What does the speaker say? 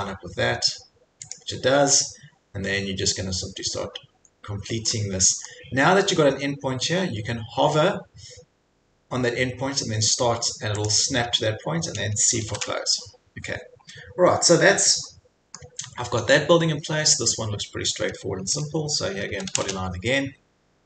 up with that, which it does, and then you're just going to simply start completing this. Now that you've got an endpoint here, you can hover on that endpoint and then start, and it'll snap to that point, and then C for close. Okay, all right, so I've got that building in place. This one looks pretty straightforward and simple. So here again, polyline again.